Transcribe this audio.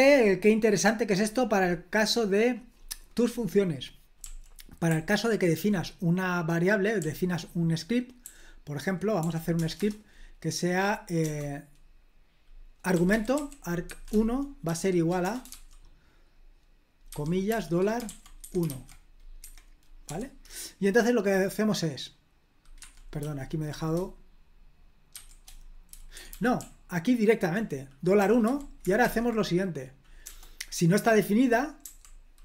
Qué interesante que es esto para el caso de tus funciones. Para el caso de que definas una variable, definas un script, por ejemplo, vamos a hacer un script que sea argumento, arg1 va a ser igual a comillas $1, ¿vale? Y entonces lo que hacemos es, perdón, aquí me he dejado, no, aquí directamente $1 y ahora hacemos lo siguiente, si no está definida,